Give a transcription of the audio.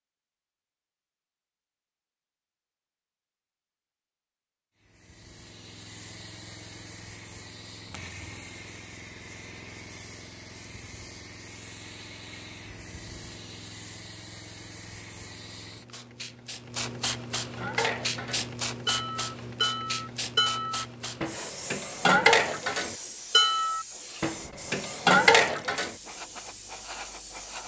(no speech)